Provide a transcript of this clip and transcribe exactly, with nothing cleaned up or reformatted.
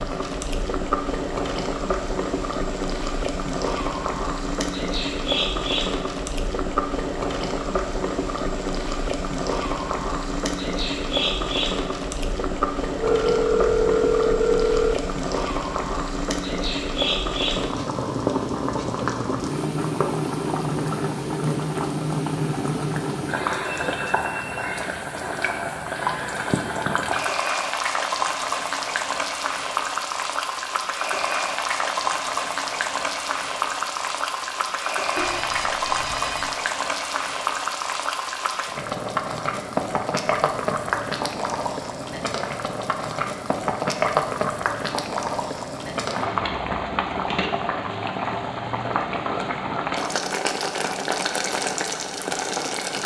(no speech)